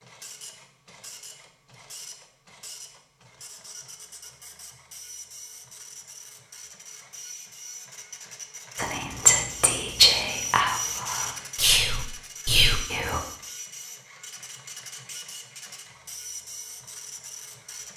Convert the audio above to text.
(no speech)